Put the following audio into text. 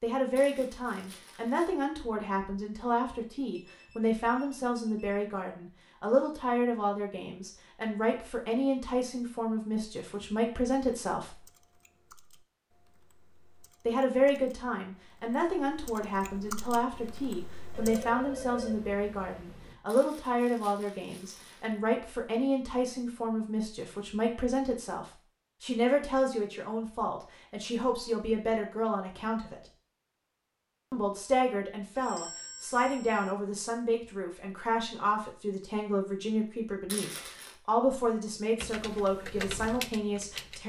They had a very good time, and nothing untoward happened until after tea, when they found themselves in the berry garden, a little tired of all their games, and ripe for any enticing form of mischief which might present itself. They had a very good time, and nothing untoward happened until after tea, when they found themselves in the berry garden, a little tired of all their games, and ripe for any enticing form of mischief which might present itself. She never tells you it's your own fault, and she hopes you'll be a better girl on account of it. Stumbled, staggered, and fell, sliding down over the sun-baked roof and crashing off it through the tangle of Virginia creeper beneath, all before the dismayed circle below could give a simultaneous